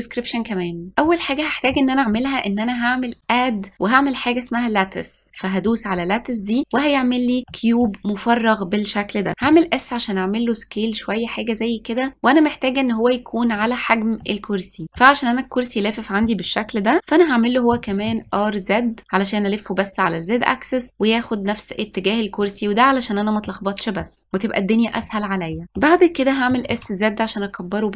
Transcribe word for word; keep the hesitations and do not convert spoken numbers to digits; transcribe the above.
ديسكريبشن كمان. اول حاجه هحتاج ان انا اعملها ان انا هعمل اد وهعمل حاجه اسمها لاتس، فهدوس على لاتس دي وهيعمل لي كيوب مفرغ بالشكل ده. هعمل اس عشان اعمل له سكيل شويه حاجه زي كده، وانا محتاجه ان هو يكون على حجم الكرسي، فعشان انا الكرسي لافف عندي بالشكل ده فانا هعمل له هو كمان ار زد علشان الفه بس على الزد اكسس وياخد نفس اتجاه الكرسي، وده علشان انا ما اتلخبطش بس وتبقى الدنيا اسهل عليا. بعد كده هعمل اس زد عشان اكبره